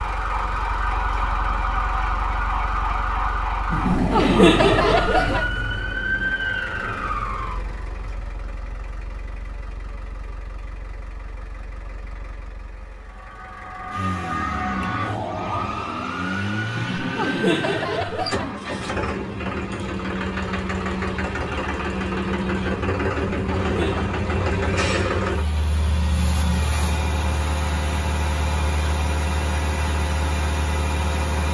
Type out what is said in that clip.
(no speech)